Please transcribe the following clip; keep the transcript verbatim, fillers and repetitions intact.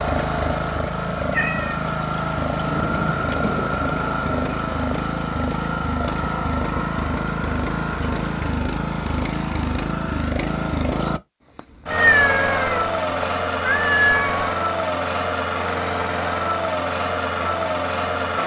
(no speech)